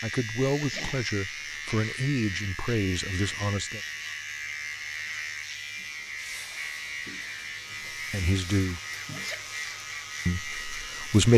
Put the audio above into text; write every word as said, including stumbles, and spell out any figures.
I could dwell with pleasure for an age in praise of this honest and his due was made